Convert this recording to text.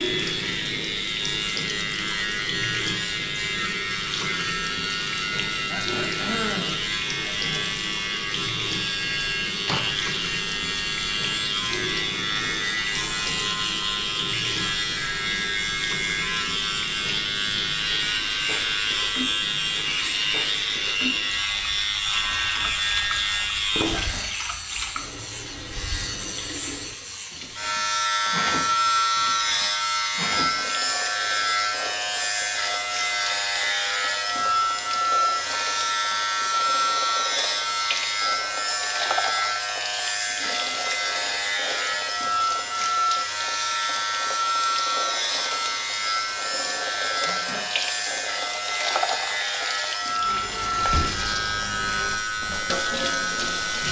(no speech)